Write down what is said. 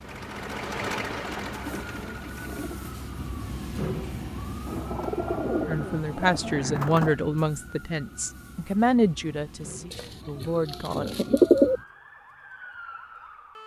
Turned from their pastures and wandered amongst the tents, and commanded Judah to seek the Lord God.